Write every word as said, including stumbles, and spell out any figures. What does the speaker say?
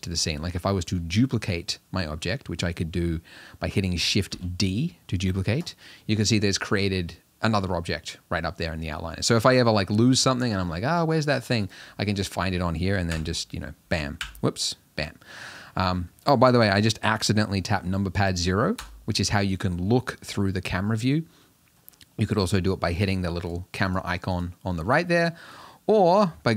to the scene. Like if I was to duplicate my object, which I could do by hitting Shift D to duplicate, you can see there's created another object right up there in the outliner. So if I ever like lose something and I'm like, oh, where's that thing? I can just find it on here and then just, you know, bam, whoops, bam. Um, oh, by the way, I just accidentally tapped number pad zero, which is how you can look through the camera view. You could also do it by hitting the little camera icon on the right there, or by